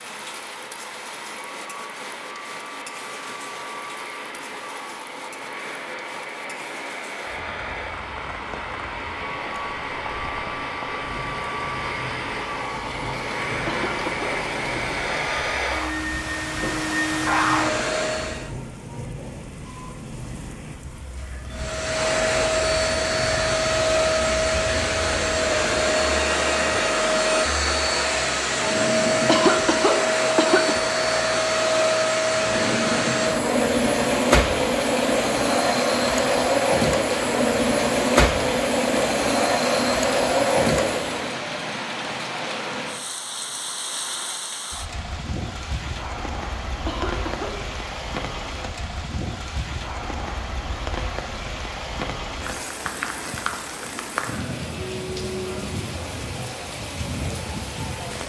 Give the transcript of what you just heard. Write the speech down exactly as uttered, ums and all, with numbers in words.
(no speech)